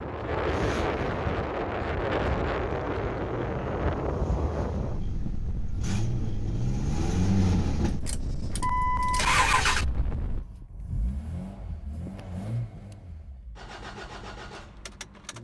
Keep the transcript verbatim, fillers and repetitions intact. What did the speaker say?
(no speech)